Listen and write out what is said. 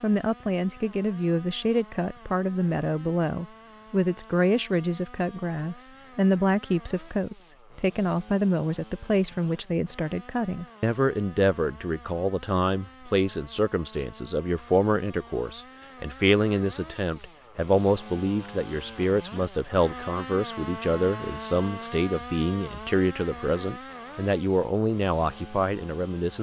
From the uplands he could get a view of the shaded cut part of the meadow below, with its greyish ridges of cut grass, and the black heaps of coats, taken off by the mowers at the place from which they had started cutting. Never endeavored to recall the time, place, and circumstances of your former intercourse, and failing in this attempt, have almost believed that your spirits must have held converse with each other in some state of being anterior to the present, and that you are only now occupied in a reminiscence